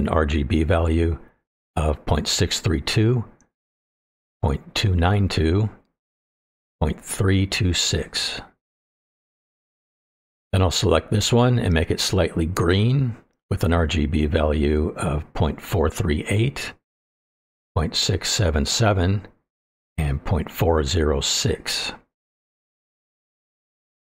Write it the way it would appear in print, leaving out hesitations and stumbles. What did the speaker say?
an RGB value of 0.632, 0.292, 0.326. Then I'll select this one and make it slightly green with an RGB value of 0.438, 0.677, and 0.406.